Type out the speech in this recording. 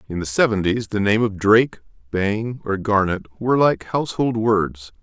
In the 70s, the name of Drake, Bang, or Garnet were like household words.